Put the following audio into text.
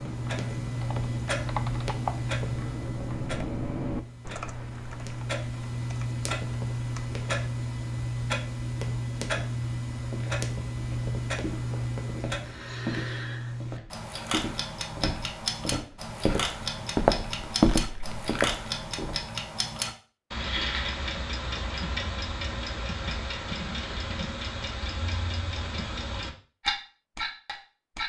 (no speech)